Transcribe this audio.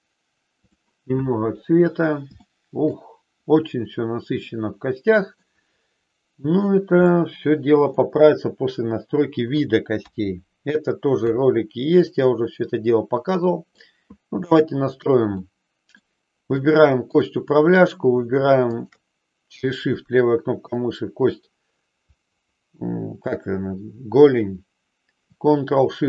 Немного цвета. Ух, очень все насыщено в костях. Ну, это все дело поправится после настройки вида костей. Это тоже ролики есть, я уже все это дело показывал. Ну, давайте настроим. Выбираем кость управляшку, выбираем через Shift, левая кнопка мыши, кость, как это, голень. Ctrl-Shift